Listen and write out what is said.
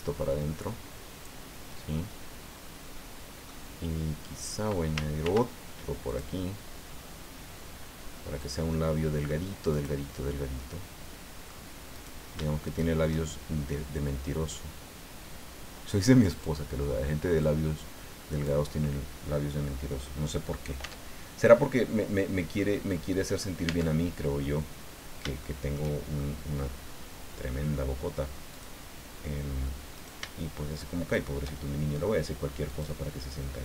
esto para adentro, ¿sí? Y quizá voy a añadir otro por aquí para que sea un labio delgadito. Digamos que tiene labios de mentiroso. Eso dice mi esposa, que la gente de labios delgados tiene labios de mentiroso. No sé por qué. Será porque me quiere hacer sentir bien a mí, creo yo, que tengo una tremenda bocota. Y pues así como cae, pobrecito mi niño, le voy a decir cualquier cosa para que se sienta